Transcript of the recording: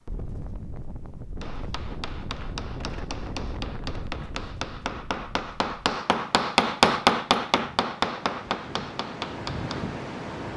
(no speech)